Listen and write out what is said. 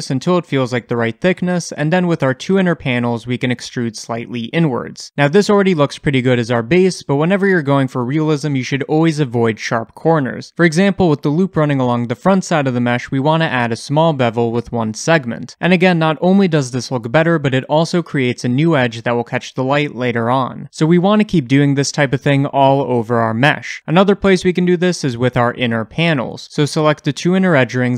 until it feels like the right thickness, and then with our 2 inner panels we can extrude slightly inwards. Now this already looks pretty good as our base, but whenever you're going for realism you should always avoid sharp corners. For example, with the loop running along the front side of the mesh, we want to add a small bevel with 1 segment. And again, not only does this look better, but it also creates a new edge that will catch the light later on. So we want to keep doing this type of thing all over our mesh. Another place we can do this is with our inner panels. So select the 2 inner edge rings